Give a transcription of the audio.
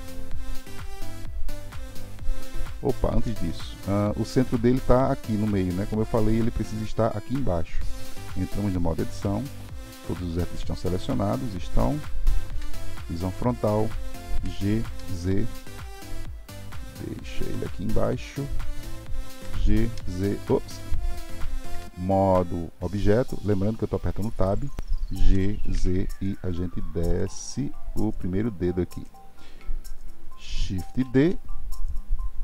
Opa, antes disso, o centro dele está aqui no meio, né? Como eu falei, ele precisa estar aqui embaixo. Entramos no modo edição, todos os vértices estão selecionados, visão frontal, G, Z, deixa ele aqui embaixo, G, Z, modo objeto, lembrando que eu estou apertando o Tab, G, Z e a gente desce o primeiro dedo aqui, Shift D,